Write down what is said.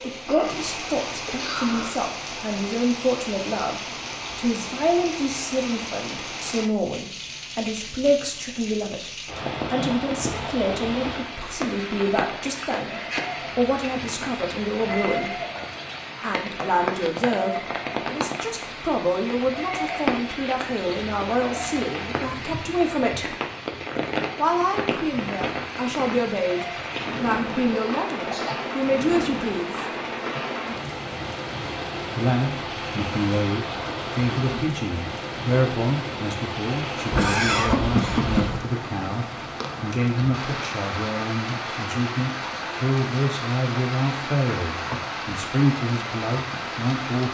It got the spot back to himself and his own fortunate love, to his violently smitten friend, Sir Norman, and his plague-stricken beloved, and he began speculating what it could possibly be about just then, or what he had discovered in the old ruin. And, allow me to observe, it is just probable you would not have fallen through that hole in our royal ceiling if you had kept away from it. While I am queen here, I shall be obeyed, and I am queen no longer. You may do as you please." The lamp, looking worried, came to the kitchen, whereupon, as before, she gave him her last good milk to the cow, and gave him a foot-shod wherein was written, "Kill this lad without fail, and spring to his blood 1/4